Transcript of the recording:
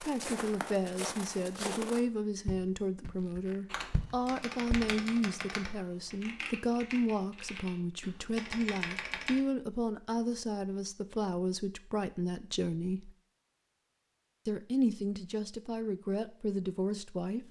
Technical affairs, he said, with a wave of his hand toward the promoter, are, if I may use the comparison, the garden walks upon which we tread through life, even upon either side of us the flowers which brighten that journey. Is there anything to justify regret for the divorced wife?